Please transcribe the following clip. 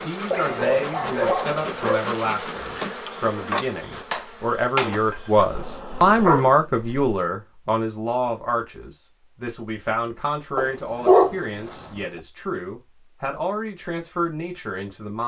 These are they who were set up from everlasting, from the beginning, or ever the earth was. My remark of Euler on his law of arches, this will be found contrary to all experience, yet is true, had already transferred nature into the mind.